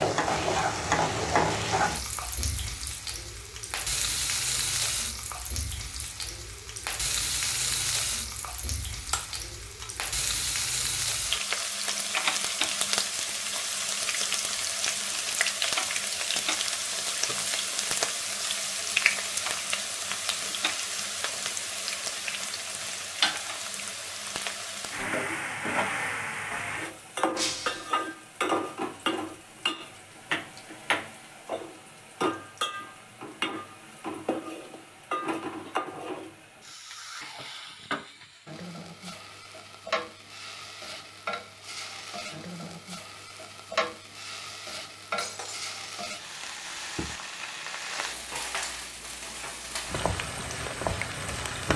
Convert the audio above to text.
(no speech)